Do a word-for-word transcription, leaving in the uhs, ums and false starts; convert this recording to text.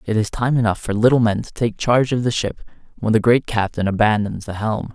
It is time enough for little men to take charge of the ship when the great captain abandons the helm.